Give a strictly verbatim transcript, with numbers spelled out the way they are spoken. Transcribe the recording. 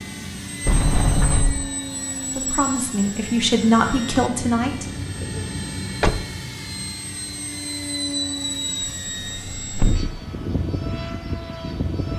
But promise me, if you should not be killed tonight,